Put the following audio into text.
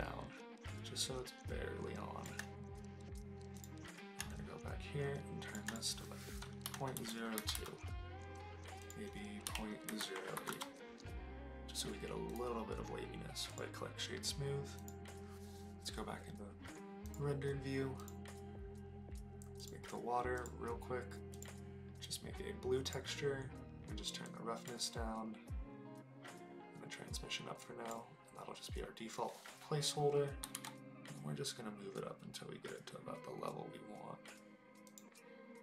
now, just so it's barely on. I'm gonna go back here and turn this to like 0.02, maybe 0.08, just so we get a little bit of waviness. Right click, shade smooth. Let's go back into rendered view. Let's make the water real quick. Just make a blue texture and just turn the roughness down and the transmission up for now. And that'll just be our default placeholder. And we're just gonna move it up until we get it to about the level we want.